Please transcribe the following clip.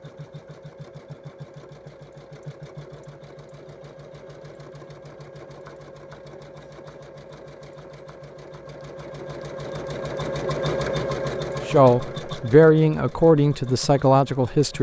Show, varying according to the psychological history